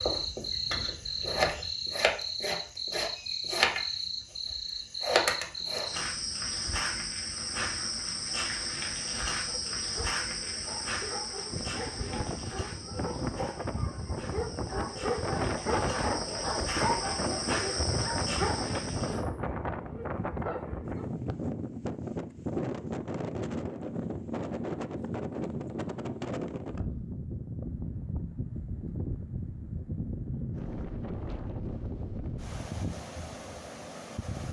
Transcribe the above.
(no speech)